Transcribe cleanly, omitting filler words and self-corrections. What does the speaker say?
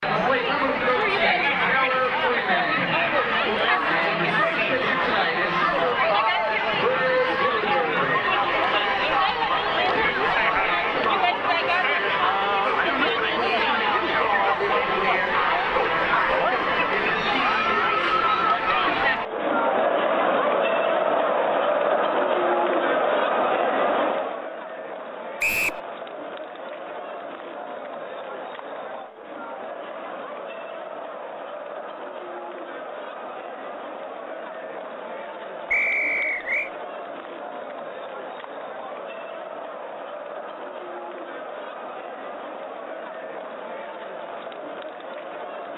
(no speech)